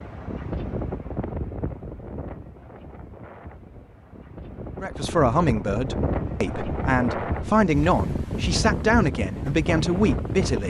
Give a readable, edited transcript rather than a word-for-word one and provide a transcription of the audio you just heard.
Breakfast for a hummingbird, and, finding none, she sat down again and began to weep bitterly.